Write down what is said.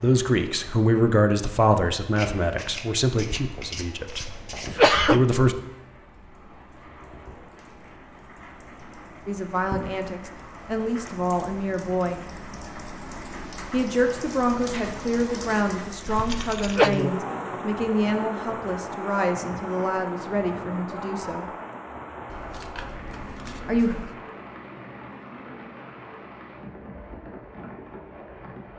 Those Greeks, whom we regard as the fathers of mathematics, were simply pupils of Egypt. They were the first... These violent antics, and least of all, a mere boy. He had jerked the bronco's head clear of the ground with a strong tug on the reins, making the animal helpless to rise until the lad was ready for him to do so. Are you...